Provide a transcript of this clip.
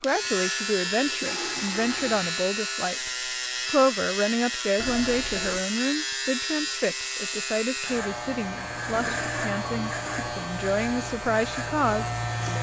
Gradually she grew adventurous, and ventured on a bolder flight. Clover, running upstairs one day to her own room, stood transfixed at the sight of Katy sitting there, flushed, panting, but enjoying the surprise she caused.